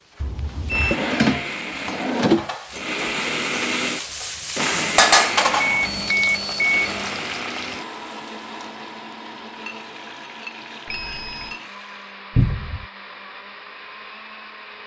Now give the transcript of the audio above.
(no speech)